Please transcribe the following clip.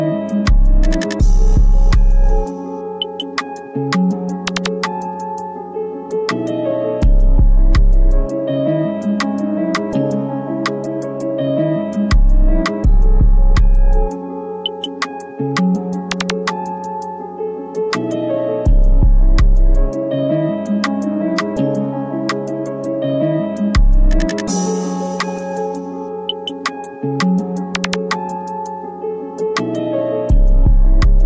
(no speech)